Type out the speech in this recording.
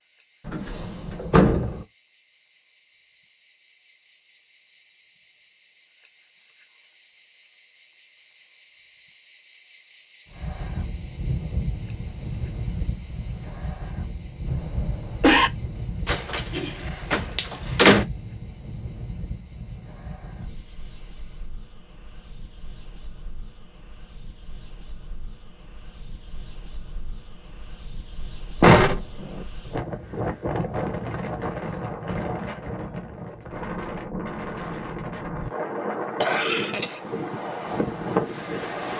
(no speech)